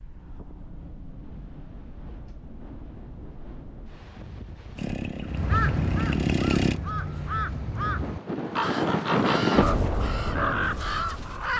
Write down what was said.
(no speech)